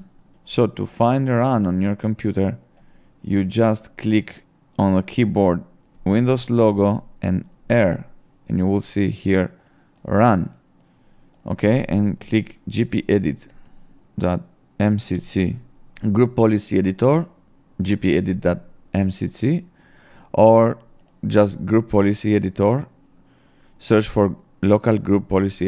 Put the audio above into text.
So to find run on your computer, you just click on the keyboard Windows logo and R, and you will see here run. Okay, and click gpedit.mcc, group policy editor, gpedit.mcc, or just group policy editor. Search for local group policy